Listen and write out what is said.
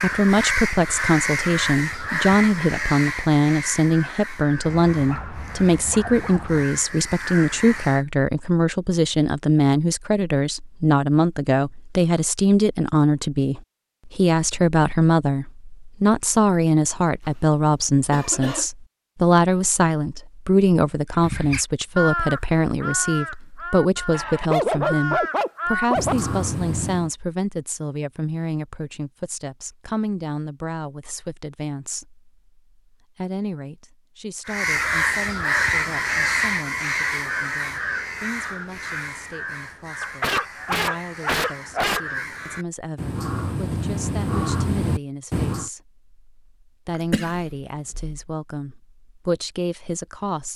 After much perplexed consultation, John had hit upon the plan of sending Hepburn to London to make secret inquiries respecting the true character and commercial position of the man whose creditors, not a month ago, they had esteemed it an honor to be. He asked her about her mother, not sorry in his heart at Belle Robson's absence. The latter was silent, brooding over the confidence which Philip had apparently received, but which was withheld from him. Perhaps these bustling sounds prevented Sylvia from hearing approaching footsteps coming down the brow with swift advance. At any rate, she started and suddenly stood up as someone entered the open door. Things were much in the state when the frost broke, and Wilder Withers succeeded, handsome as ever, with just that much timidity in his face, that anxiety as to his welcome, which gave his accost